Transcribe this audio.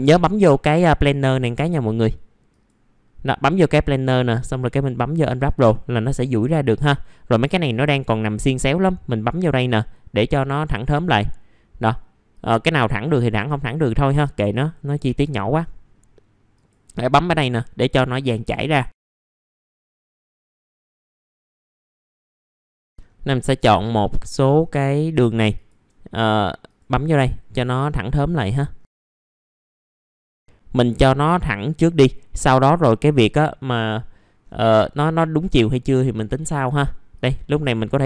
Nhớ bấm vô cái planner này cái nha mọi người. Đó, bấm vô cái planner nè, xong rồi cái mình bấm vô unwrap rồi là nó sẽ duỗi ra được ha. Rồi mấy cái này nó đang còn nằm xiên xéo lắm, mình bấm vô đây nè để cho nó thẳng thớm lại. Đó. Cái nào thẳng được thì thẳng, không thẳng được thôi ha, kệ nó chi tiết nhỏ quá. Để bấm ở đây nè để cho nó dàn chảy ra. Nên mình sẽ chọn một số cái đường này, bấm vô đây cho nó thẳng thớm lại ha. Mình cho nó thẳng trước đi, sau đó rồi cái việc á mà nó đúng chiều hay chưa thì mình tính sau ha. Đây, lúc này mình có thể